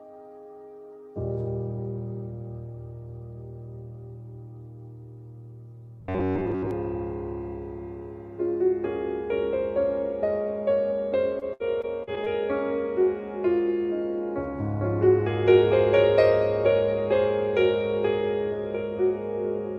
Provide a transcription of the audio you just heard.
(no speech)